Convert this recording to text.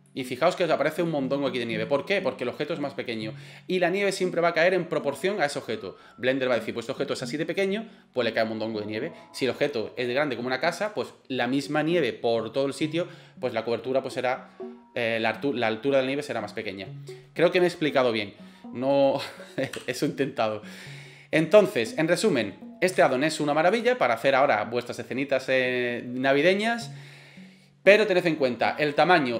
Y fijaos que os aparece un mondongo aquí de nieve. ¿Por qué? Porque el objeto es más pequeño. Y la nieve siempre va a caer en proporción a ese objeto. Blender va a decir, pues este objeto es así de pequeño, pues le cae un mondongo de nieve. Si el objeto es de grande como una casa, pues la misma nieve por todo el sitio, pues la cobertura pues será... la altura de la nieve será más pequeña. Creo que me he explicado bien. No... Eso he intentado. Entonces, en resumen, este addon es una maravilla para hacer ahora vuestras escenitas navideñas. Pero tened en cuenta, el tamaño